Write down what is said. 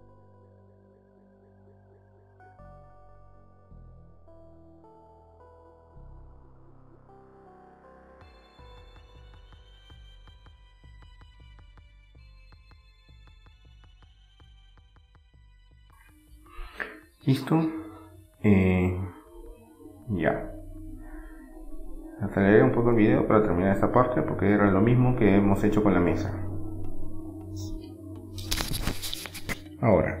Listo. Ya. Aceleré un poco el video para terminar esta parte porque era lo mismo que hemos hecho con la mesa. Ahora,